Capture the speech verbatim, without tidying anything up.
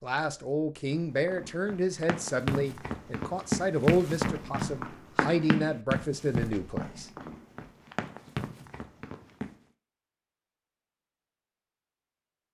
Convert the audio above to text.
Last, old King Bear turned his head suddenly and caught sight of old Mister Possum hiding that breakfast in a new place.